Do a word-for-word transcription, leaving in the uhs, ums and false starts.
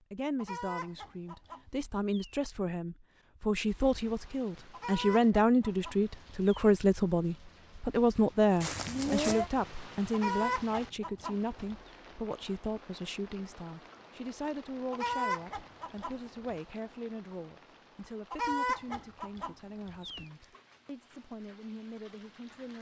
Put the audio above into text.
Again Missus Darling screamed, this time in distress for him, for she thought he was killed, and she ran down into the street to look for his little body. But it was not there, and she looked up, and in the black night she could see nothing but what she thought was a shooting star. She decided to roll the shadow up and put it away carefully in a drawer, until a fitting opportunity came for telling her husband. He was disappointed when he admitted that he came to the